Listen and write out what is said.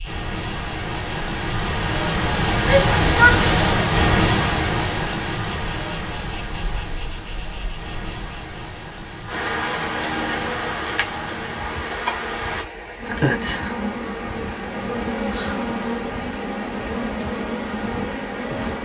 Let's.